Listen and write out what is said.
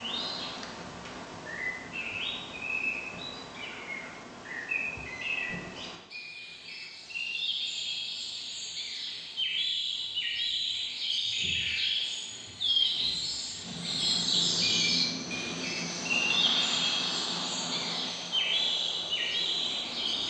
(no speech)